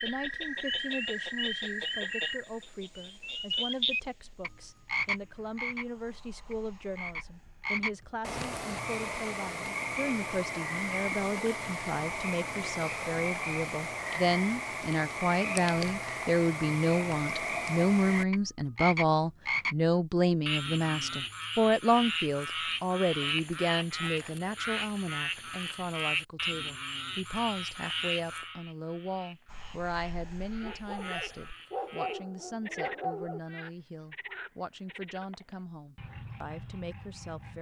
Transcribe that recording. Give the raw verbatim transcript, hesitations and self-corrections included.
The nineteen fifteen edition was used by Victor O. Freeburg as one of the textbooks in the Columbia University School of Journalism in his classes and photoplay volume. During the first evening, Arabella did contrive to make herself very agreeable. Then, in our quiet valley, there would be no want, no murmurings, and above all, no blaming of the master. For at Longfield, already we began to make a natural almanac and chronological table. We paused halfway up on a low wall, where I had many a time rested, watching the sunset over Nunneley Hill, watching for John to come home. To make herself very